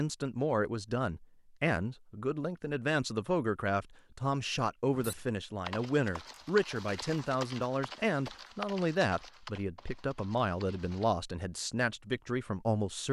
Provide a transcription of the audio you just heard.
instant more it was done, and, a good length in advance of the Fogercraft, Tom shot over the finish line, a winner, richer by $10,000, and, not only that, but he had picked up a mile that had been lost and had snatched victory from almost certain